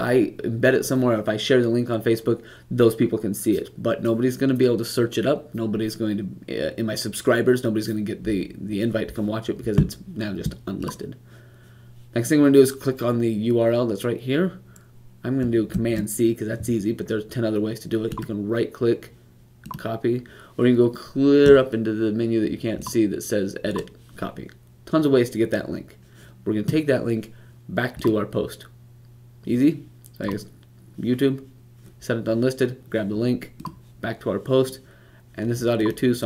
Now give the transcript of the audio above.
I embed it somewhere. If I share the link on Facebook, those people can see it. But nobody's going to be able to search it up. Nobody's going to, in my subscribers, nobody's going to get the invite to come watch it because it's now just unlisted. Next thing I'm going to do is click on the URL that's right here. I'm going to do Command-C because that's easy, but there's 10 other ways to do it. You can right-click, copy, or you can go clear up into the menu that you can't see that says Edit, Copy. Tons of ways to get that link. We're going to take that link back to our post. Easy. So I guess YouTube, set it to unlisted, grab the link, back to our post, and this is audio too. So